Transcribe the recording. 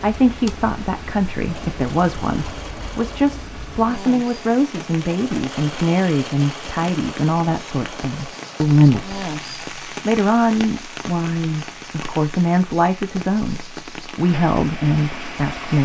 I think he thought that country, if there was one, was just blossoming with roses and babies and canaries and tidies and all that sort of thing. Linda. Later on, why, of course, a man's life is his own. We held, and asked no